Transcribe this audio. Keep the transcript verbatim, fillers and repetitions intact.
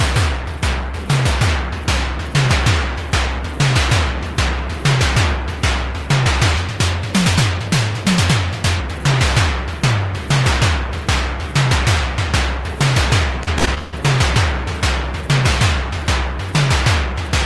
(no speech)